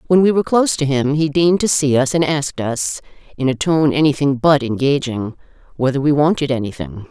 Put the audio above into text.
When we were close to him, he deigned to see us and asked us, in a tone anything but engaging, whether we wanted anything.